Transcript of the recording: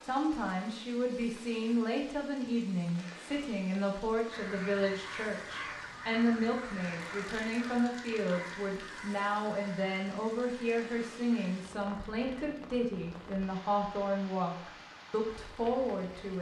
Sometimes she would be seen late of an evening, sitting in the porch of the village church, and the milkmaids returning from the fields would now and then overhear her singing some plaintive ditty in the hawthorn walk, looked forward to it